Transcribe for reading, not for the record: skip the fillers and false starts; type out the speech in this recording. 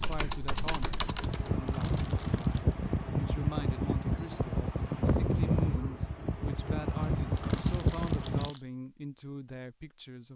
Prior to that honor, which reminded Monte Cristo of the sickly mood which bad artists are so fond of daubing into their pictures of